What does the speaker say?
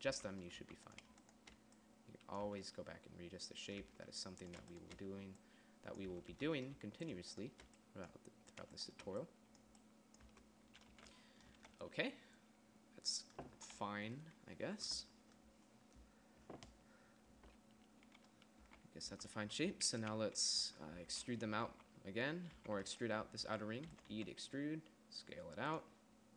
just them, you should be fine. You can always go back and readjust the shape. That is something that we will be doing continuously throughout this tutorial. Okay, that's fine, I guess. I guess that's a fine shape. So now let's extrude them out again, or extrude out this outer ring. E to extrude, scale it out.